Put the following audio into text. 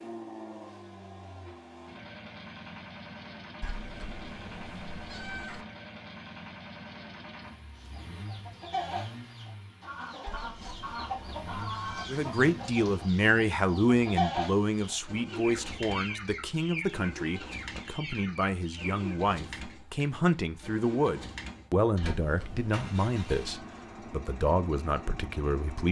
With a great deal of merry hallooing and blowing of sweet-voiced horns, the king of the country, accompanied by his young wife, came hunting through the wood. Well in the Dark did not mind this, but the dog was not particularly pleased.